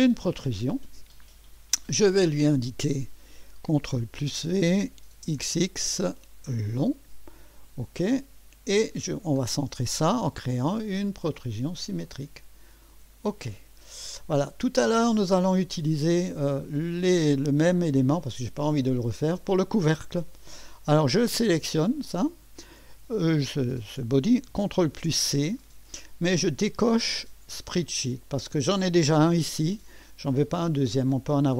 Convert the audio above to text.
une protrusion. Je vais lui indiquer CTRL+V, XX long, OK, et on va centrer ça en créant une protrusion symétrique. OK. Voilà, tout à l'heure nous allons utiliser le même élément, parce que je n'ai pas envie de le refaire, pour le couvercle. Alors je sélectionne ça, ce body, CTRL+C, mais je décoche Spreadsheet, parce que j'en ai déjà un ici, j'en veux pas un deuxième, on peut en avoir